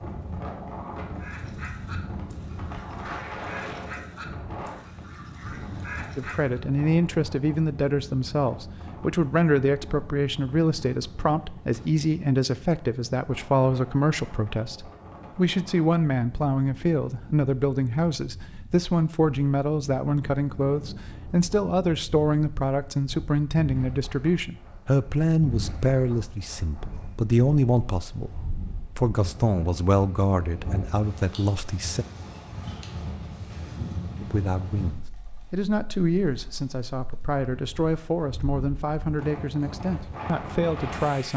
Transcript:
Of credit and in the interest of even the debtors themselves, which would render the expropriation of real estate as prompt, as easy, and as effective as that which follows a commercial protest. We should see one man plowing a field, another building houses, this one forging metals, that one cutting clothes, and still others storing the products and superintending their distribution. Her plan was perilously simple, but the only one possible, for Gaston was well guarded and out of that lofty set without wings. It is not 2 years since I saw a proprietor destroy a forest more than 500 acres in extent, not fail to try some